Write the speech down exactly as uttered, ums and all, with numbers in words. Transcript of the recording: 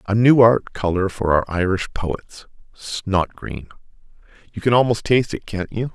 A new art color for our Irish poets, snot green. You can almost taste it, can't you?